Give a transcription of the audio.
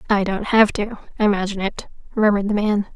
I don't have to imagine it, murmured the man.